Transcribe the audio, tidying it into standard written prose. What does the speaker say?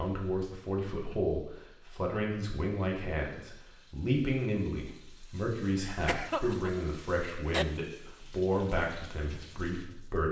towards the 40-foot hole, fluttering his wing-like hands. Leaping nimbly, Mercury's hat, quivering in the fresh wind, bore back with him his brief